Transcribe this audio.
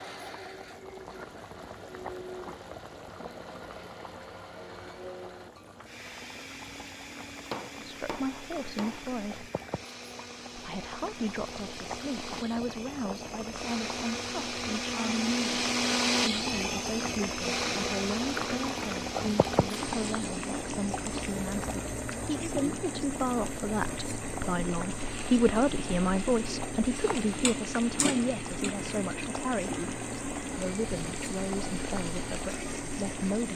Struck my horse in the forehead. I had hardly dropped off to sleep when I was roused by the sound of some soft and charming music. And I was so sleepy that her long fair hair seemed to whip around like some costume mantle. "He is a little too far off for that," replied Long. "He would hardly hear my voice, and he couldn't be here for some time yet, as he has so much to carry." The ribbons rose and fell with her breath, left no